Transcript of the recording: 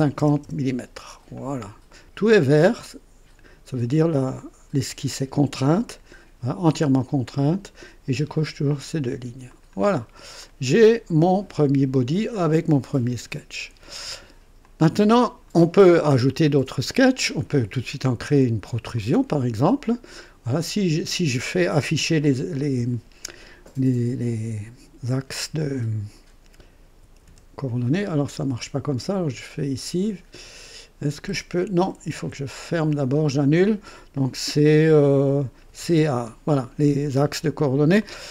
50 mm. Voilà. Tout est vert, ça veut dire l'esquisse est contrainte, entièrement contrainte, et je coche toujours ces 2 lignes. Voilà, j'ai mon premier body avec mon premier sketch. Maintenant, on peut ajouter d'autres sketchs, on peut tout de suite en créer une protrusion par exemple. Voilà, si je fais afficher les axes de coordonnées, alors ça ne marche pas comme ça, alors je fais ici. Est-ce que je peux? Non, il faut que je ferme d'abord, j'annule. Donc c'est CA, voilà, les axes de coordonnées.